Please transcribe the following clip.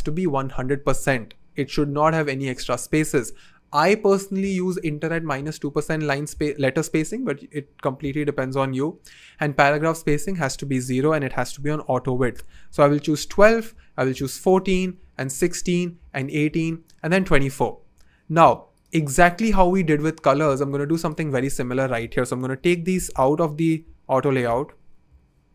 to be 100%. It should not have any extra spaces. I personally use Inter at -2% letter spacing, but it completely depends on you. And paragraph spacing has to be 0 and it has to be on auto width. So I will choose 12, I will choose 14 and 16 and 18 and then 24. Now, exactly how we did with colors, I'm going to do something very similar right here. So I'm going to take these out of the auto layout.